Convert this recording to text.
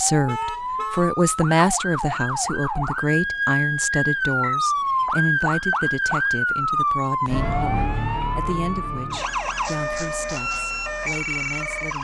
served, for it was the master of the house who opened the great iron-studded doors and invited the detective into the broad main hall, at the end of which, down 3 steps, lay the immense living